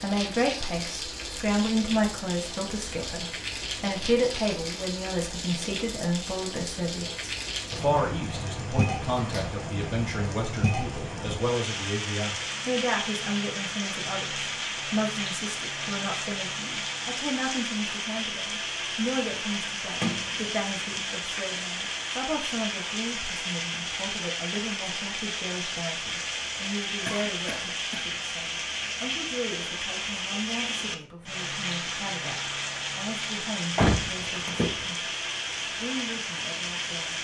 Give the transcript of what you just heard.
I made great haste, scrambled into my clothes, built a skillet, and appeared at table when the others had been seated and followed their serviettes. The Far East is the point of contact of the adventuring Western people, as well as of the Asiatic. No doubt his unwritten tenets of others, mothers and sisters who are not friendly to me. I care nothing from Mr. Canterbury, nor yet from Mr. Black, if that is his absurd man. Rub off some of your blue pessimism and cultivate a little more healthy girlish vanity, and you will be very welcome to do the same. Uncle Julius will take him one down to Sydney before we come into Canada. I want to be home to the first week of September. We will meet him at North Bay.